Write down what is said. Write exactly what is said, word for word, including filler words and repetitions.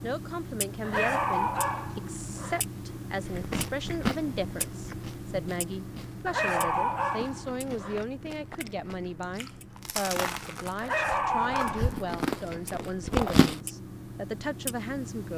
No compliment can be eloquent except as an expression of indifference, said Maggie, blushing a little. Plain sewing was the only thing I could get money by, so I was obliged to try and do it well. Turns out one's fingerprints. At the touch of a handsome girl,